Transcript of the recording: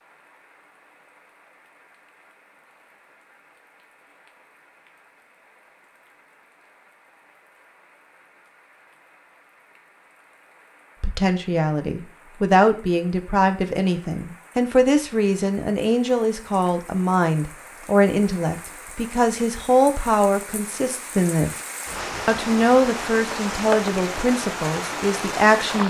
Potentiality, without being deprived of anything. And for this reason, an angel is called a mind or an intellect, because his whole power consists in this. Now, to know the first intelligible principles is the action